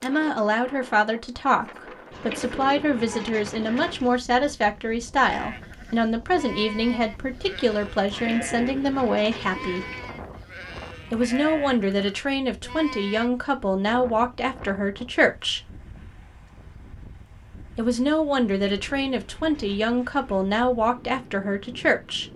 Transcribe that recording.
Emma allowed her father to talk, but supplied her visitors in a much more satisfactory style, and on the present evening had particular pleasure in sending them away happy. It was no wonder that a train of 20 young couple now walked after her to church. It was no wonder that a train of 20 young couple now walked after her to church.